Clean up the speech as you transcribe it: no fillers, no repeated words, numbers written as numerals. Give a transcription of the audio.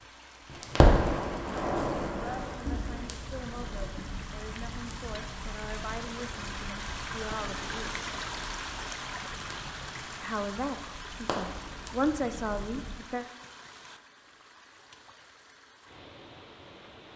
Well, the time is still over. There is nothing short but our abiding with you throughout the week. How is that? He said. Once I saw you.